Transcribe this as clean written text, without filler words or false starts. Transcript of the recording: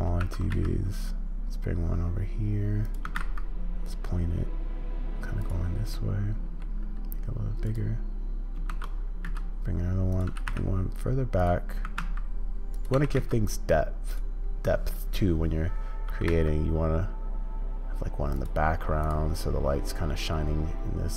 smaller TVs. Let's bring one over here. Let's point it kind of going this way. Make it a little bigger. Bring another one further back. You want to give things depth too when you're creating. You want to have like one in the background so the light's kind of shining in this